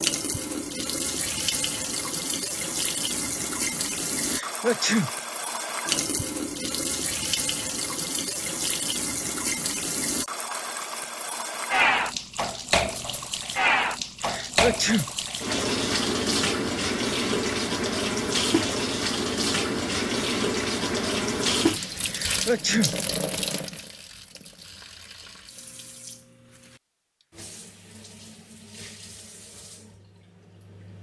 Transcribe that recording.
Achoo. Achoo. Achoo.